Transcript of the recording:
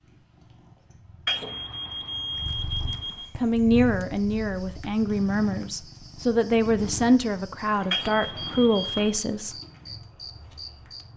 coming nearer and nearer with angry murmurs, so that they were the center of a crowd of dark, cruel faces.